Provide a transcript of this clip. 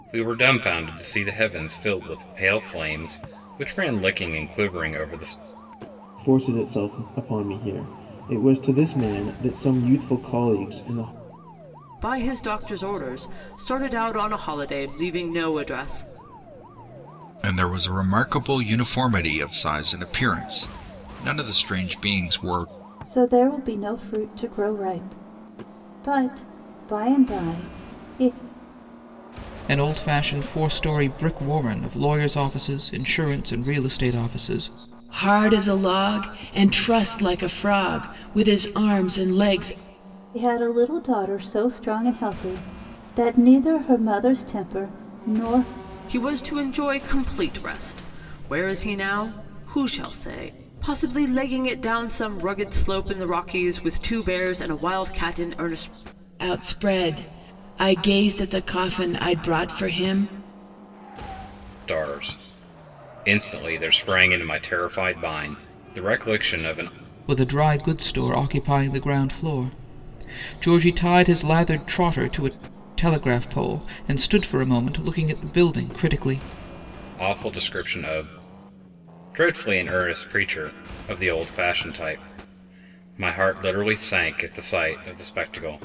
We were dumbfounded to see the heavens filled with pale flames, which ran licking and quivering over the sky. Forced itself upon me here. It was to this man that some youthful colleagues in the by his doctor's orders, started out on a holiday, leaving no address. And there was a remarkable uniformity of size and appearance. None of the strange beings were. So there will be no fruit to grow ripe. But, by and by, it... An old-fashioned 4-story brick warren of lawyers' offices, insurance and real estate offices. Hard as a log, and trussed like a frog, with his arms and legs. He had a little daughter so strong and healthy that neither her mother's temper nor... He was to enjoy complete rest. Where is he now? Who shall say? Possibly legging it down some rugged slope in the Rockies with 2 bears and a wild cat in earnest. Outspread, I gazed at the coffin I'd brought for him. Stars. Instantly there sprang into my terrified mind the recollection of an... with a dry goods store occupying the ground floor. Georgie tied his lathered trotter to a telegraph pole and stood for a moment looking at the building critically. Awful description of... dreadfully in earnest preacher of the old-fashioned type. My heart literally sank at the sight of the spectacle.